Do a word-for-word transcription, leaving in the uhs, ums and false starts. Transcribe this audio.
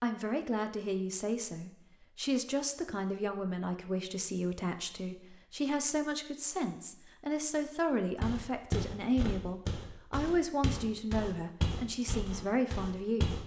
"I'm very glad to hear you say so. She is just the kind of young woman I could wish to see you attached to. She has so much good sense, and is so thoroughly unaffected and amiable. I always wanted you to know her, and she seems very fond of you.